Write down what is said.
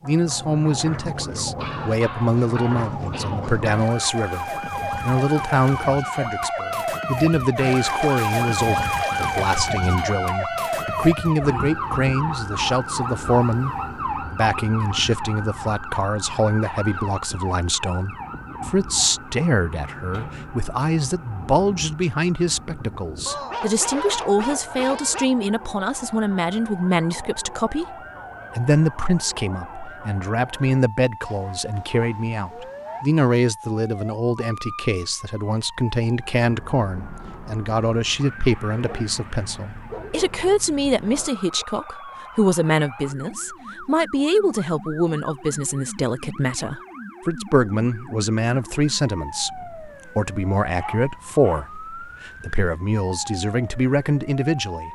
Lena's home was in Texas, way up among the little mountains on the Pedernales River, in a little town called Fredericksburg. The din of the day's quarrying was over, the blasting and drilling, the creaking of the great cranes, the shouts of the foreman, the backing and shifting of the flat cars hauling the heavy blocks of limestone. Fritz stared at her with eyes that bulged behind his spectacles. The distinguished authors failed to stream in upon us as one imagined with manuscripts to copy. And then the prince came up and wrapped me in the bedclothes and carried me out. Lena raised the lid of an old empty case that had once contained canned corn and got out a sheet of paper and a piece of pencil. It occurred to me that Mr. Hitchcock, who was a man of business, might be able to help a woman of business in this delicate matter. Fritz Bergmann was a man of 3 sentiments, or to be more accurate, 4. The pair of mules deserving to be reckoned individually,